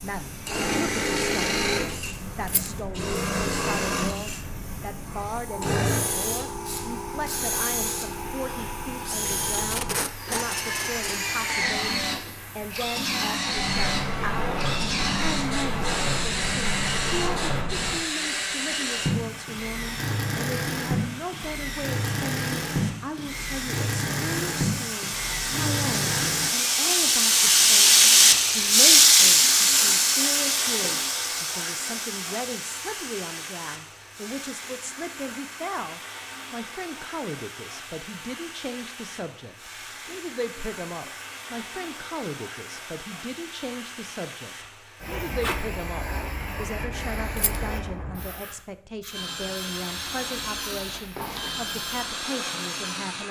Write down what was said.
Now, look at the stone. That stone beside the wall, that barred and narrow door, reflects that I am some 40 feet underground, cannot fulfill impossibilities, and then after that hour, I know you have 15 minutes to live in this world, Sir Norman, and if you have no better way of spending it, I will tell you a strange story, my own, and all about the place who made things between fear and fury, that there was something red and slippery on the ground, from which his foot slipped and he fell. My friend colored at this, but he didn't change the subject. Where did they pick him up? My friend colored at this, but he didn't change the subject. Where did they pick him up? Was ever shut up in a dungeon under expectation of bearing the unpleasant operation of decapitation within half an